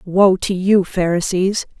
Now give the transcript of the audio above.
Woe to you, Pharisees,